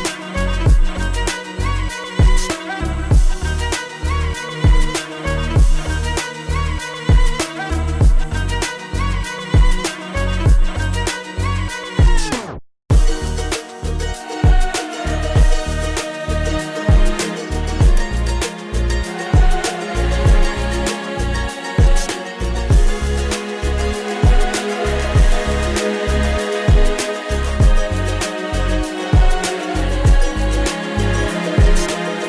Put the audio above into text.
(no speech)